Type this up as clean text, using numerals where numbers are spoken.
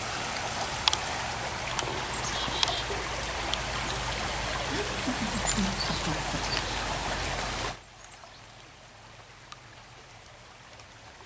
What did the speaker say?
(no speech)